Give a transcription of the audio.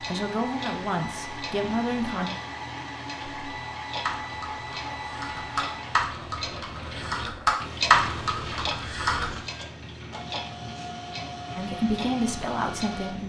I shall go home at once, get Mother in contact. And begin to spell out something